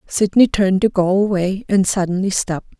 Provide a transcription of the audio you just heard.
Sydney turned to go away and suddenly stopped.